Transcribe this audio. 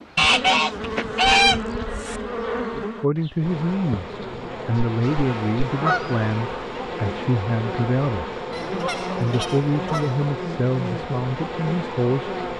according to his means. And the lady agreed to this plan as she had prevailed. And before reaching the him itself dismounted from his horse